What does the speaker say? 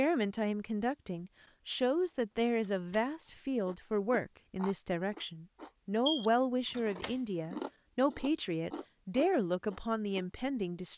The experiment I am conducting shows that there is a vast field for work in this direction. No well-wisher of India, no patriot, dare look upon the impending destruction